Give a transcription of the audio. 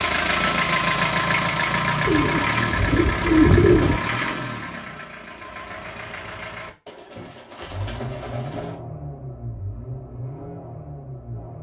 (no speech)